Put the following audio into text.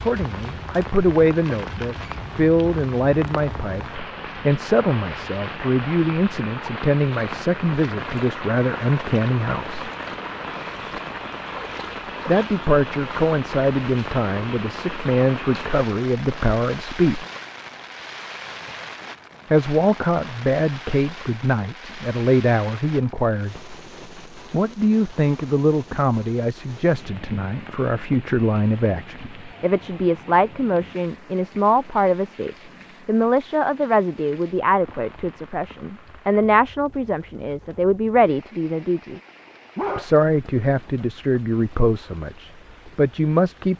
Accordingly, I put away the notebook, filled and lighted my pipe, and settled myself to review the incidents attending my second visit to this rather uncanny house. That departure coincided in time with the sick man's recovery of the power of speech. As Walcott bade Kate good night at a late hour, he inquired, "What do you think of the little comedy I suggested tonight for our future line of action?" If it should be a slight commotion in a small part of a state, the militia of the residue would be adequate to its suppression, and the national presumption is that they would be ready to do their duty. I'm sorry to have to disturb your repose so much, but you must keep